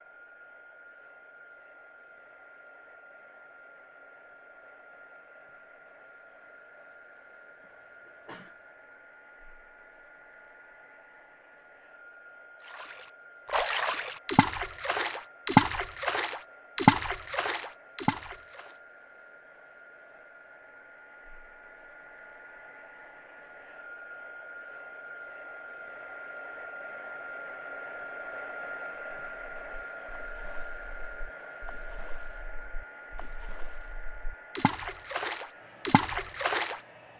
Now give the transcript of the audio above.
(no speech)